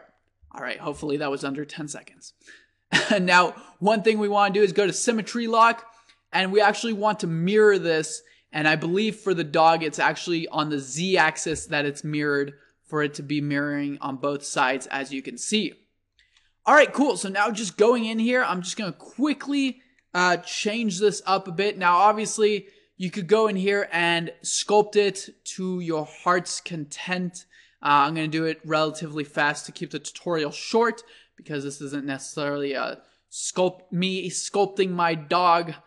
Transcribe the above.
All right, hopefully that was under 10 seconds. Now, one thing we want to do is go to symmetry lock, and we actually want to mirror this, and I believe for the dog it's actually on the Z-axis that it's mirrored for it to be mirroring on both sides, as you can see. All right, cool. So now just going in here, I'm just going to quickly change this up a bit. Now, obviously, you could go in here and sculpt it to your heart's content. I'm going to do it relatively fast to keep the tutorial short because this isn't necessarily me sculpting my dog